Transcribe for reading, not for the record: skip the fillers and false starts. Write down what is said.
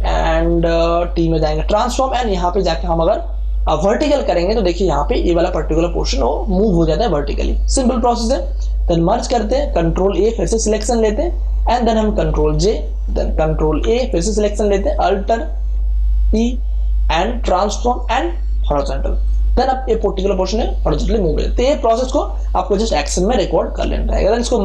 And T में जाएंगे transform and यहाँ पे जाके हम अगर वर्टिकल करेंगे तो देखिए यहाँ पे ये वाला पर्टिकुलर पोर्शन वो मूव हो जाता है वर्टिकली। सिंपल प्रोसेस है। देन मर्ज करते हैं, कंट्रोल ए फिर से सिलेक्शन लेते हैं एंड देन हम कंट्रोल जे, देन कंट्रोल ए फिर से सिलेक्शन लेते हैं, alter E and transform and horizontal. Then अब ये पर्टिकुलर पोर्शन है हॉरिजॉन्टली मूव है। तो ये प्रोसेस को आपको जस्ट एक्सेल में रिकॉर्ड कर लेना रहेगा। इसको